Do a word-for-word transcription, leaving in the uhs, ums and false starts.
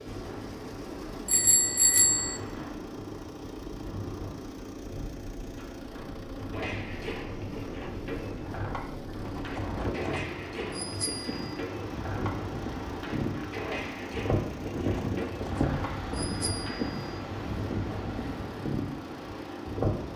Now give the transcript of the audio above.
(no speech)